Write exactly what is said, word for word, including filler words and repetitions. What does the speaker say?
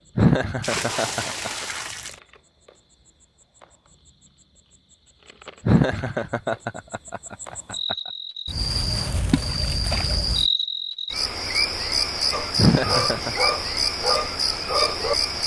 (no speech)